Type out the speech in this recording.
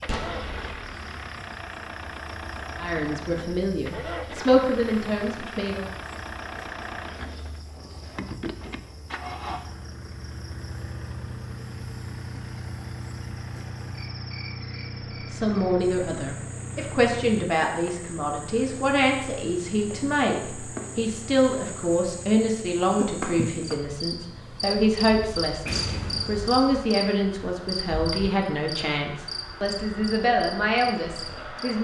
Sirens were familiar. Spoke of them in terms which made us. Some morning or other. If questioned about these commodities, what answer is he to make? He still, of course, earnestly longed to prove his innocence, though his hopes lessened, for as long as the evidence was withheld, he had no chance. Lest as Isabella, my eldest,